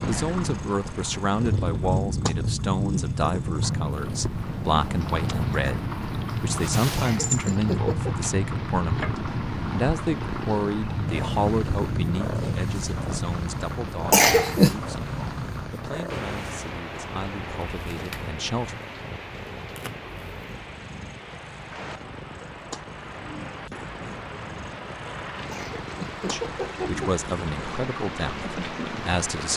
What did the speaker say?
The zones of Earth were surrounded by walls made of stones of diverse colors, black and white and red, which they sometimes intermingled for the sake of ornament. And as they quarried, they hollowed out beneath the edges of the zone's double-dogged roofs. The plain around the city was highly cultivated and sheltered. Which was of an incredible depth, as to